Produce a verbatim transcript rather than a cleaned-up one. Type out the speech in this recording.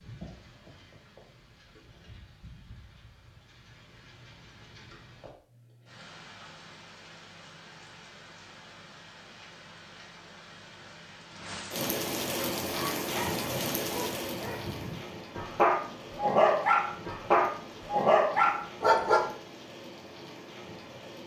(no speech)